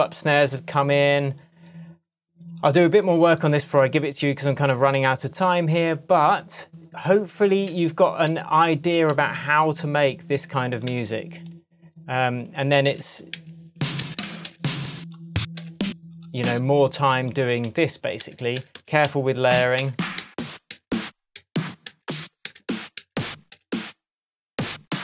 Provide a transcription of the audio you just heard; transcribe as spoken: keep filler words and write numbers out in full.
Up snares have come in. I'll do a bit more work on this before I give it to you because I'm kind of running out of time here, but hopefully you've got an idea about how to make this kind of music. Um, and then it's, you know, more time doing this basically. Careful with layering.